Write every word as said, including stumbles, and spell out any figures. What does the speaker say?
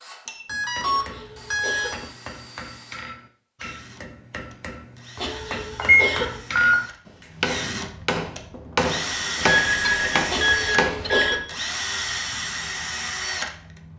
(no speech)